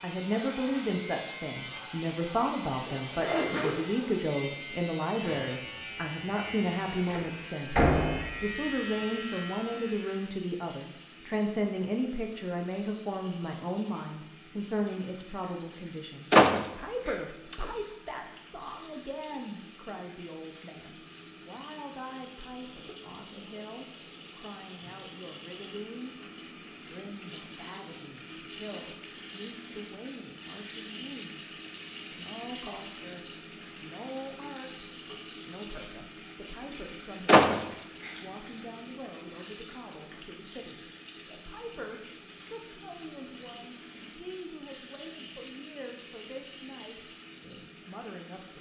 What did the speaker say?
I had never believed in such things, never thought about them, but it was a week ago in the library. I have not seen a happy moment since. Disorder reigned from one end of the room to the other, transcending any picture I may have formed in my own mind concerning its probable condition. "Piper, pipe that song again!" cried the old man. "Wild-eyed piper on the hill, crying out your rigadoons. Bring the savages to kill 'neath the wave arching wings. No culture, no art, no purpose." The piper from his hill, walking down the road over the cobbles to the city. The piper, the brilliant one, he who has waited for years for this night, is muttering up the